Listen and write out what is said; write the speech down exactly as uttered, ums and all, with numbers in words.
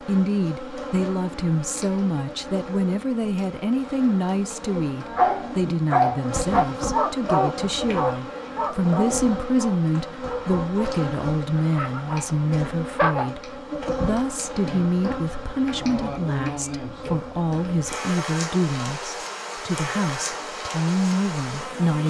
Indeed, they loved him so much that whenever they had anything nice to eat, they denied themselves to give it to Shiro. From this imprisonment, the wicked old man was never freed. Thus did he meet with punishment at last for all his evil doings. To the house, telling no one, not